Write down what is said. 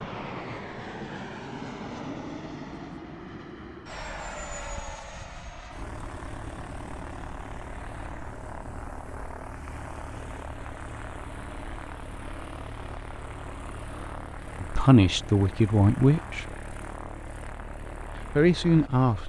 Punished the Wicked White Witch. Very soon after